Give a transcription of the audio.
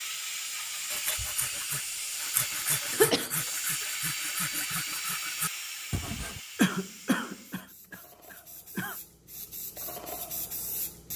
(no speech)